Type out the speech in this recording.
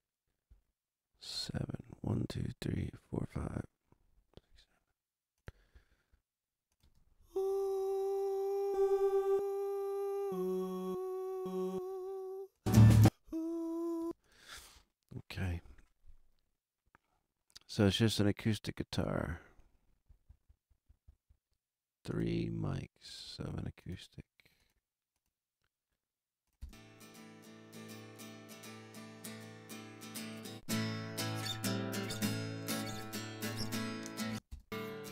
7, 1, 2, 3, 4, 5, 6, 7. Okay. So it's just an acoustic guitar. 3 mics of an acoustic.